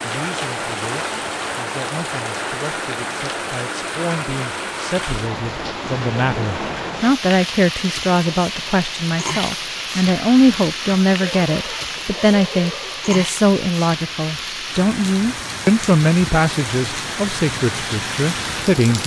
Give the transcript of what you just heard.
reasonable is that nothing is corrupted except by its form being separated from the matter. Not that I care 2 straws about the question myself, and I only hope you'll never get it, but then I think it is so illogical, don't you? And from many passages of sacred scripture, that